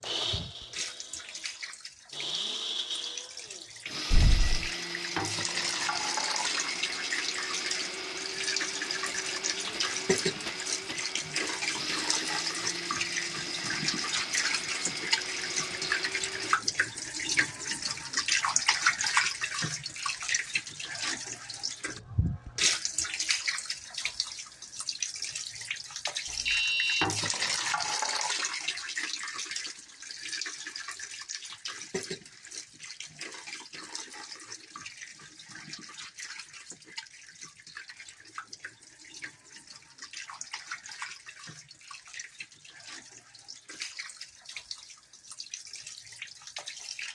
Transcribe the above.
(no speech)